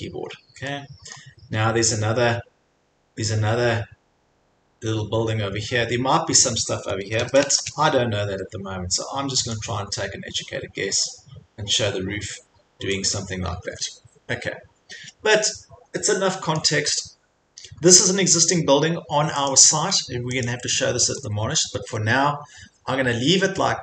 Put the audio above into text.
keyboard. Okay. Now there's another little building over here. There might be some stuff over here, but I don't know that at the moment. So I'm just going to try and take an educated guess and show the roof doing something like that. Okay, but it's enough context. This is an existing building on our site, and we're going to have to show this at Demolished. But for now, I'm going to leave it like